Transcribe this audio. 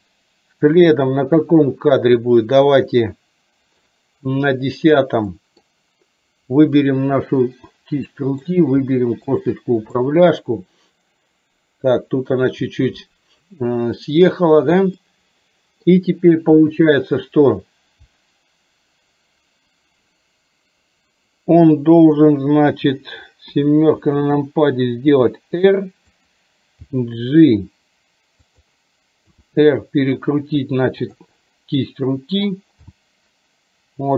Следом на каком кадре будет? Давайте на 10-м. Выберем нашу кисть руки, выберем косточку управляшку. Так, тут она чуть-чуть съехала, да? И теперь получается, что он должен, значит, семерка на нампаде сделать R, G, R перекрутить, значит, кисть руки. Вот